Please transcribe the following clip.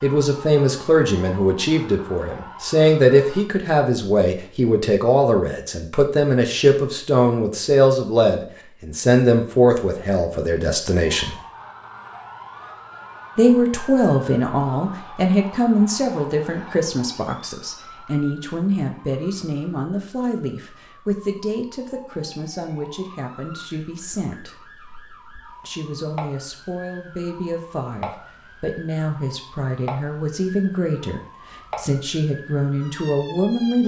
It was a famous clergyman who achieved it for him, saying that if he could have his way he would take all the Reds and put them in a ship of stone with sails of lead, and send them forth with hell for their destination. They were 12 in all, and had come in several different Christmas boxes, and each one had Betty's name on the flyleaf, with the date of the Christmas on which it happened to be sent. She was only a spoiled baby of 5, but now his pride in her was even greater, since she had grown into a womanly